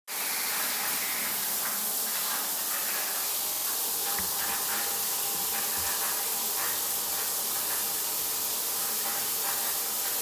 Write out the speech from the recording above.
(no speech)